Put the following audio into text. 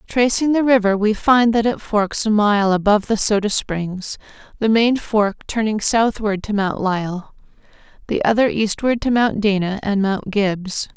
Tracing the river, we find that it forks a mile above the Soda Springs, the main fork turning southward to Mount Lyell, the other eastward to Mount Dana and Mount Gibbs.